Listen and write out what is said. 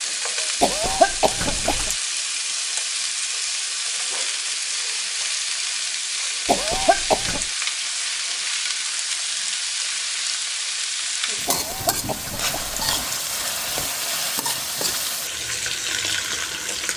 (no speech)